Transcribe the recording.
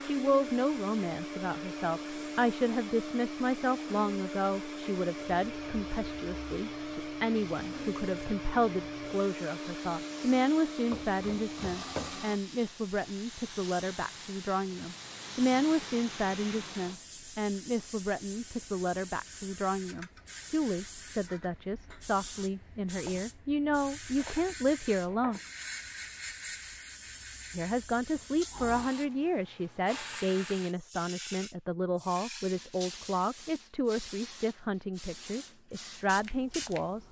She wove no romance about herself. "I should have dismissed myself long ago," she would have said, tempestuously, to anyone who could have compelled the disclosure of her thoughts. The man was soon fed and dismissed, and Miss Le Breton took the letter back to the drawing room. "Julie," said the Duchess, softly in her ear, "you know, you can't live here alone." "Here has gone to sleep for 100 years, she said, gazing in astonishment at the little hall with its old clock, its 2 or 3 stiff hunting pictures, its drab painted walls,